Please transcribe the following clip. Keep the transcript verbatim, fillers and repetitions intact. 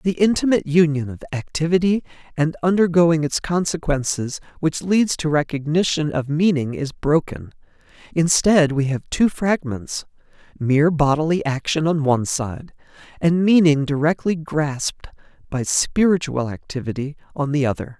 the intimate union of activity and undergoing its consequences, which leads to recognition of meaning, is broken. Instead, we have two fragments, mere bodily action on one side, and meaning directly grasped by spiritual activity on the other.